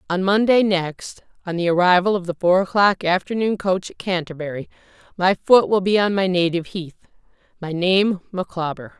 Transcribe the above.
On Monday next, on the arrival of the 4 o'clock afternoon coach at Canterbury, my foot will be on my native heath, my name Miclawber.